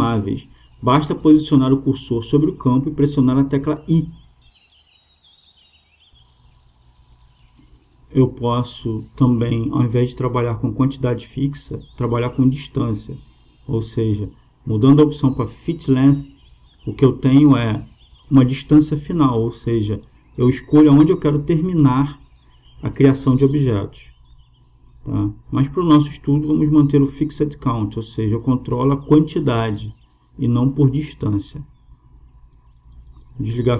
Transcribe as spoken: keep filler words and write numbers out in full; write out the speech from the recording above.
Basta posicionar o cursor sobre o campo e pressionar a tecla I. Eu posso também, ao invés de trabalhar com quantidade fixa, trabalhar com distância. Ou seja, mudando a opção para Fit Length, o que eu tenho é uma distância final, ou seja, eu escolho onde eu quero terminar a criação de objetos. Tá? Mas para o nosso estudo vamos manter o Fixed Count, ou seja, eu controlo a quantidade e não por distância. Vou desligar